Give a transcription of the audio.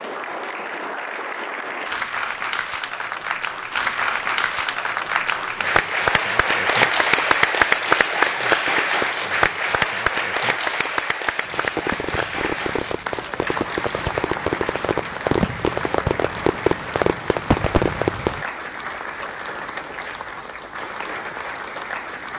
(no speech)